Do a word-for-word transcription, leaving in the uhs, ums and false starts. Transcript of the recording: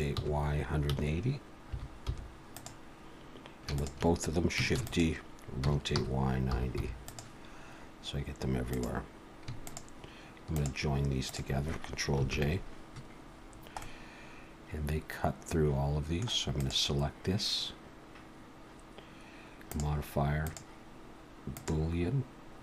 Y one hundred eighty. And with both of them, Shift D, rotate Y ninety. So I get them everywhere. I'm going to join these together, Control J. And they cut through all of these. So I'm going to select this. Modifier, Boolean.